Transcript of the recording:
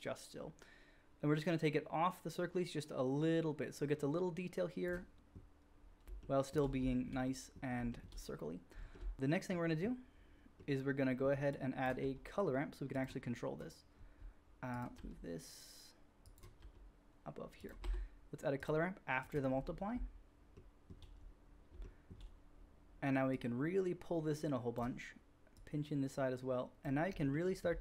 just still. And we're just going to take it off the circlies just a little bit, so it gets a little detail here while still being nice and circly. The next thing we're going to do is we're going to go ahead and add a color ramp so we can actually control this. Move this above here. Let's add a color ramp after the multiply. And now we can really pull this in a whole bunch, pinch in this side as well. And now you can really start